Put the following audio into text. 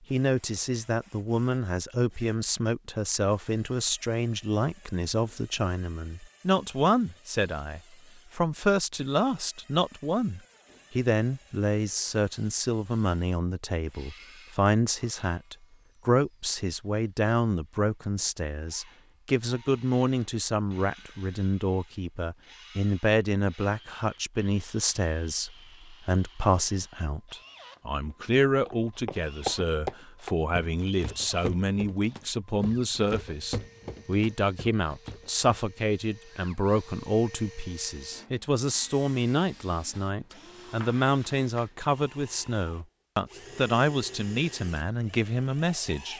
He notices that the woman has opium smoked herself into a strange likeness of the Chinaman. "Not one," said I. "From first to last, not one." He then lays certain silver money on the table, finds his hat, gropes his way down the broken stairs, gives a good morning to some rat-ridden doorkeeper in bed in a black hutch beneath the stairs, and passes out. "I'm clearer altogether, sir, for having lived so many weeks upon the surface." We dug him out, suffocated and broken all to pieces. It was a stormy night last night, and the mountains are covered with snow. But that I was to meet a man and give him a message.